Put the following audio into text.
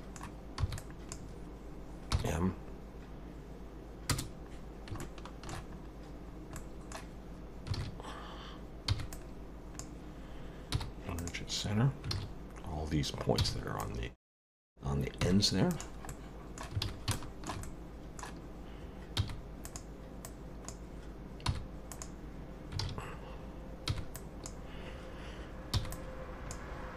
M. Origin center. All these points that are on the ends there.